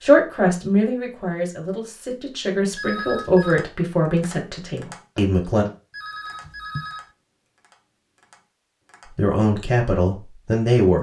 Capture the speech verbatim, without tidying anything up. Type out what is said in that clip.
Short crust merely requires a little sifted sugar sprinkled over it before being sent to table. Their own capital than they were.